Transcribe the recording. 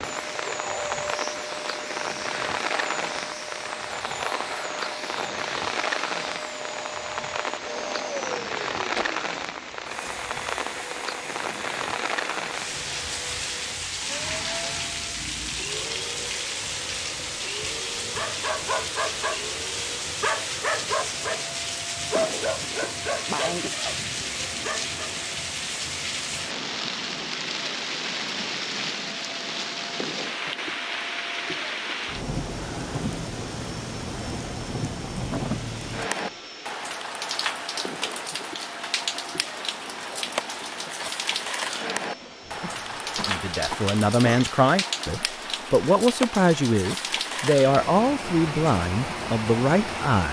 Death for another man's crime. But what will surprise you is they are all three blind of the right eye.